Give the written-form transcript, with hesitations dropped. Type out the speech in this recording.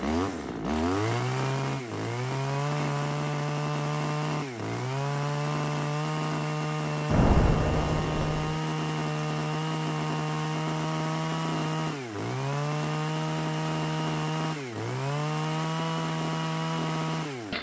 (no speech)